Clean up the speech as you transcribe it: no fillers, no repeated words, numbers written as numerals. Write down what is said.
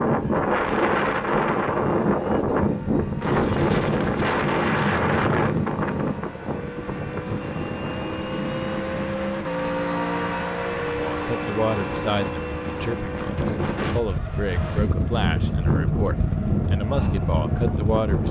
The water beside them with chirping noise. The hull of the brig broke a flash and a report, and a musket ball cut the water beside